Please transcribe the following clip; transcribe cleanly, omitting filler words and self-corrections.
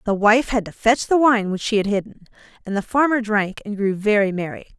The wife had to fetch the wine which she had hidden, and the farmer drank and grew very merry.